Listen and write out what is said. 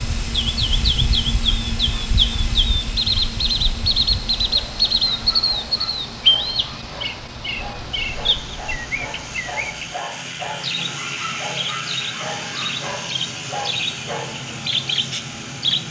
(no speech)